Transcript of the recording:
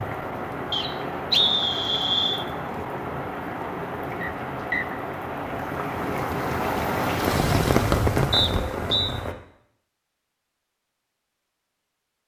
(no speech)